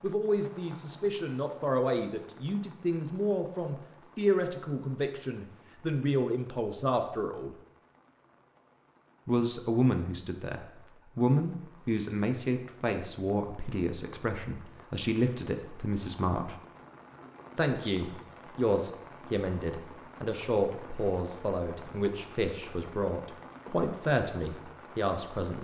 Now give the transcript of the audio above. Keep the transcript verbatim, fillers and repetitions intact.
with always the suspicion not far away that you did things more from theoretical conviction than real impulse after all. Was a woman who stood there, a woman whose emaciated face wore a piteous expression as she lifted it to Missus March. "Thank you. Yours," he amended, and a short pause followed in which fish was brought. "Quite fair to me?" he asked presently.